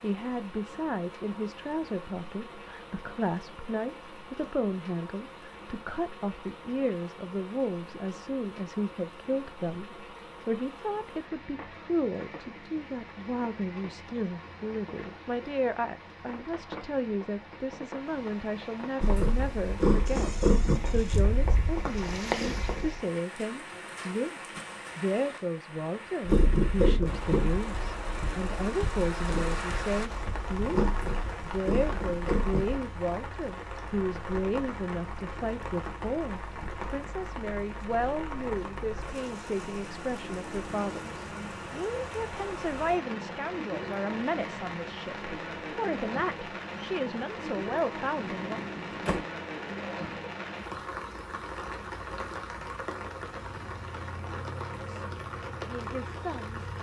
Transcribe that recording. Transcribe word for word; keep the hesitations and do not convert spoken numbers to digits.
He had besides in his trouser pocket a clasp knife with a bone handle to cut off the ears of the wolves as soon as he had killed them, for he thought it would be cruel to do that while they were still living. My dear, I, I must tell you that this is a moment I shall never, never forget. So Jonas and Lena used to say of him, "Look, there goes Walter, who shoots the wolves." And other boys and girls would say, "Look, there goes brave Walter, who is brave enough to fight with Thor." Princess Mary well knew this painstaking expression of her father's. "These your Pennsylvanian scoundrels are a menace on this ship. More than that, she is none so well found in one." His son